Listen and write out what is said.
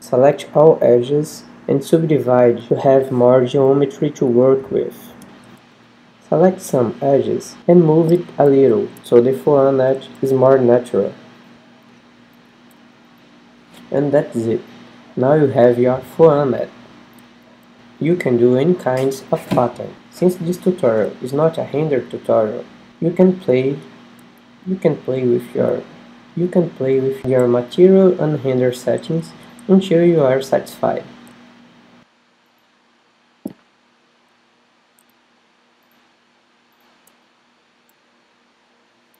Select all edges and subdivide to have more geometry to work with. Select some edges and move it a little so the forearm edge is more natural. And that's it. Now you have your forearm edge. You can do any kinds of pattern. Since this tutorial is not a render tutorial, you can play with your material and render settings until you are satisfied.